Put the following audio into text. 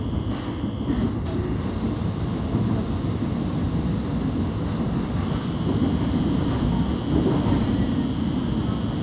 (no speech)